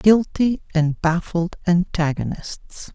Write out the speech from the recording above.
guilty and baffled antagonists.